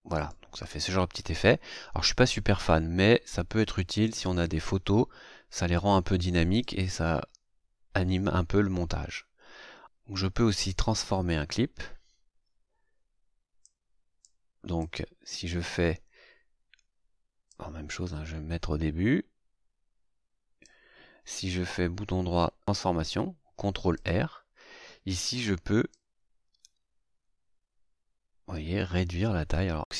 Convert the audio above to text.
Voilà, donc ça fait ce genre de petit effet. Alors je suis pas super fan, mais ça peut être utile si on a des photos, ça les rend un peu dynamiques et ça anime un peu le montage. Donc je peux aussi transformer un clip. Donc si je fais la même chose, hein, je vais me mettre au début. Si je fais bouton droit transformation, CTRL R, ici je peux, vous voyez, réduire la taille. Alors